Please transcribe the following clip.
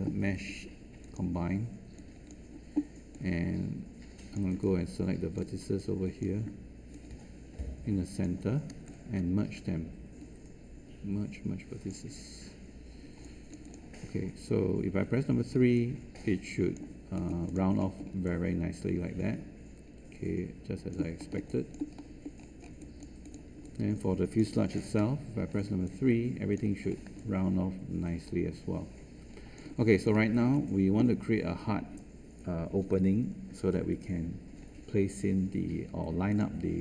mesh combine, and I'm going to go and select the vertices over here in the center and merge them. Merge vertices. Okay, so if I press number 3, it should round off very nicely like that. Okay, just as I expected. And for the fuselage itself, if I press number 3, everything should round off nicely as well. Okay, so right now we want to create a hard opening so that we can place in or line up the